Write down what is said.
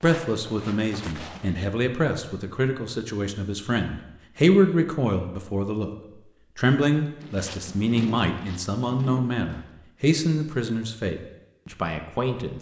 Breathless with amazement, and heavily oppressed with the critical situation of his friend, Heyward recoiled before the look. Trembling lest its meaning might, in some unknown manner, hasten the prisoner's fate. By acquaintance